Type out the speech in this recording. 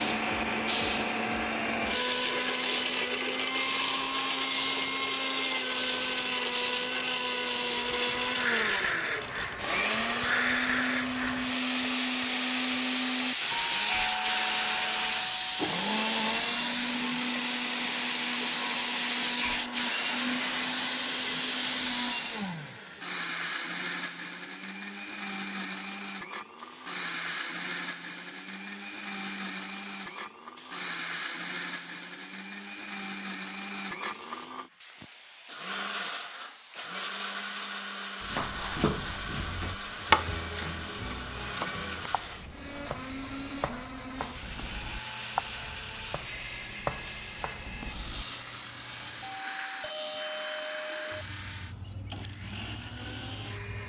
(no speech)